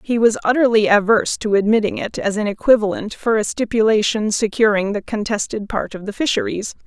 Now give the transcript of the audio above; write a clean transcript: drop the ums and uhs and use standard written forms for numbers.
He was utterly averse to admitting it as an equivalent for a stipulation securing the contested part of the fisheries.